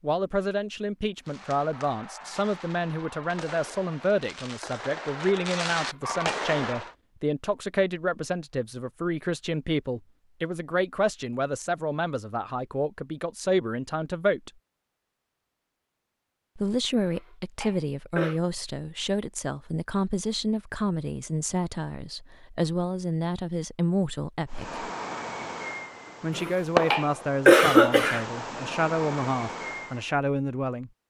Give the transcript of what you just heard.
While the presidential impeachment trial advanced, some of the men who were to render their solemn verdict on the subject were reeling in and out of the Senate chamber, the intoxicated representatives of a free Christian people. It was a great question whether several members of that High Court could be got sober in time to vote. The literary activity of Ariosto showed itself in the composition of comedies and satires, as well as in that of his immortal epic. When she goes away from us there is a shadow on the table, a shadow on the hearth, and a shadow in the dwelling.